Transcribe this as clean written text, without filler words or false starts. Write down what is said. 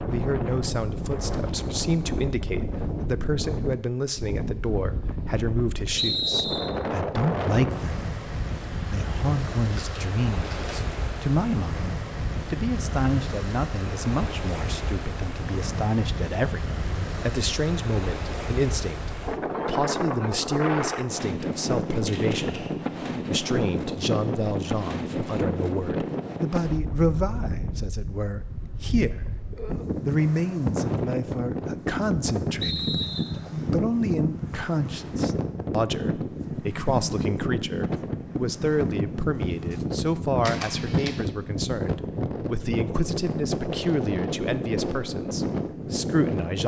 but he heard no sound of footsteps, which seemed to indicate that the person who had been listening at the door had removed his shoes. I don't like them. They haunt one's dreams. To my mind, to be astonished at nothing is much more stupid than to be astonished at everything. At this strange moment, an instinct, possibly the mysterious instinct of self-preservation, restrained Jean Valjean from uttering a word. The body revives, as it were, here. The remains of life are concentrated, but only in consciousness. Roger, a cross-looking creature, was thoroughly permeated, so far as her neighbors were concerned, with the inquisitiveness peculiar to envious persons, scrutinized